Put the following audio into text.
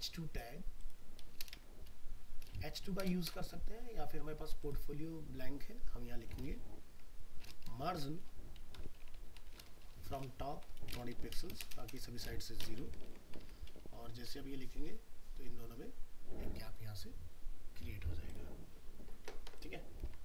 H2 tag, H2 का use कर सकते हैं, या फिर हमारे पास पोर्टफोलियो ब्लैंक है, हम यहाँ लिखेंगे मार्जिन फ्रॉम टॉप 20 पिक्सल्स, बाकी सभी साइड से 0, और जैसे अब ये लिखेंगे तो इन दोनों में एक गैप यहाँ से क्रिएट हो जाएगा। ठीक है।